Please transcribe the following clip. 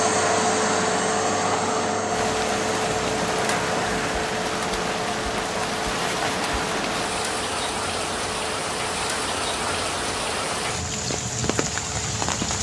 (no speech)